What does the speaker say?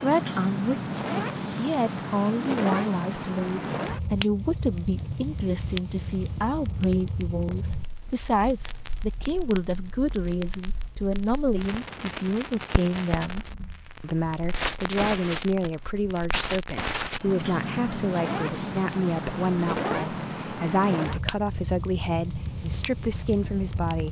Red ants would get only one life to lose, and it would be interesting to see how brave he was. Besides, the king would have good reason to anomaly him if he overcame them. The matter, the dragon is merely a pretty large serpent, who is not half so likely to snap me up at one mouthful, as I am to cut off his ugly head and strip the skin from his body